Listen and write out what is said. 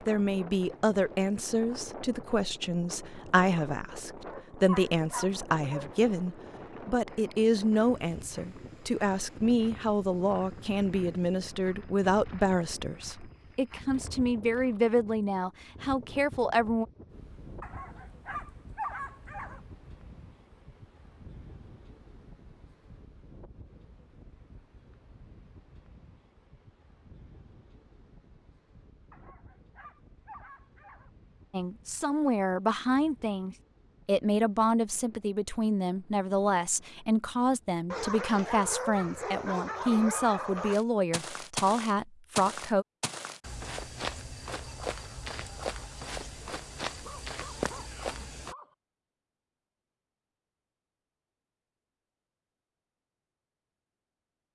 There may be other answers to the questions I have asked than the answers I have given, but it is no answer to ask me how the law can be administered without barristers. It comes to me very vividly now how careful everyone... somewhere behind things. It made a bond of sympathy between them, nevertheless, and caused them to become fast friends at once. He himself would be a lawyer, tall hat, frock coat.